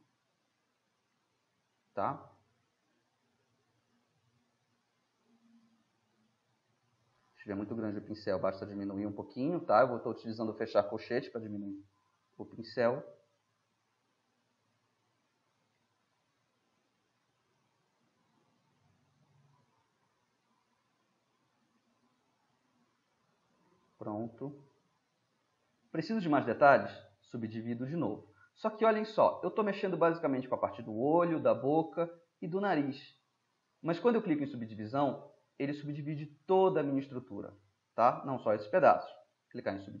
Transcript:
Tá? Se estiver muito grande o pincel, basta diminuir um pouquinho, tá? Eu estou utilizando o fechar colchete para diminuir o pincel. Pronto. Preciso de mais detalhes? Subdivido de novo. Só que olhem só, eu estou mexendo basicamente com a parte do olho, da boca e do nariz. Mas quando eu clico em subdivisão, ele subdivide toda a minha estrutura, tá? Não só esses pedaços. Clicar em subdivisão.